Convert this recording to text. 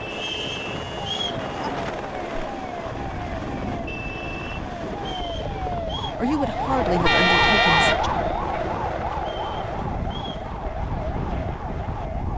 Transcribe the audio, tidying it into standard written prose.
or you would hardly have undertaken such